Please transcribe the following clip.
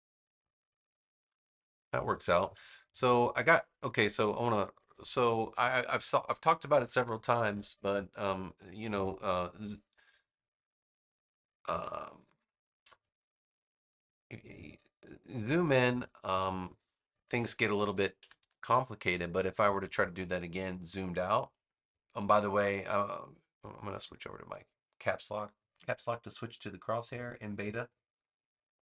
That works out. So I got okay. So I wanna. So I've talked about it several times, but um, zoom in. Things get a little bit complicated. But if I were to try to do that again, zoomed out. By the way, I'm gonna switch over to my caps lock to switch to the crosshair in beta.